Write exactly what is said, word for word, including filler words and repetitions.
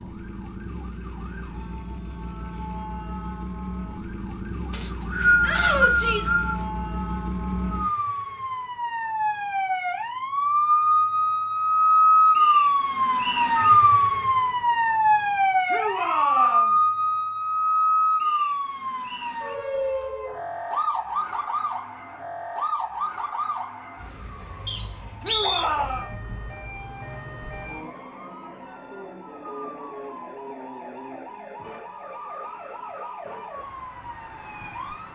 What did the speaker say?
Oh, jeez!